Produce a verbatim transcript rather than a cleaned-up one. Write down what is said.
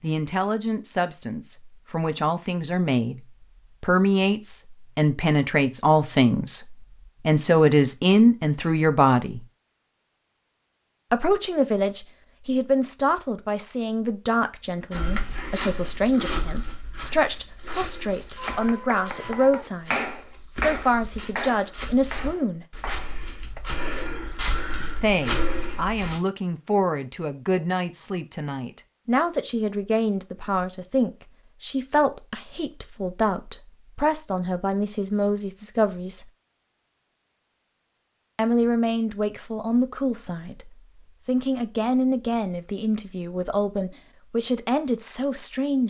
the intelligent substance from which all things are made, permeates and penetrates all things, and so it is in and through your body. Approaching the village, he had been startled by seeing the dark gentleman, a total stranger to him, stretched prostrate on the grass at the roadside, so far as he could judge, in a swoon. Thay, I am looking forward to a good night's sleep tonight. Now that she had regained the power to think, she felt a hateful doubt pressed on her by Missus Mosey's discoveries. Emily remained wakeful on the cool side, thinking again and again of the interview with Alban, which had ended so strangely.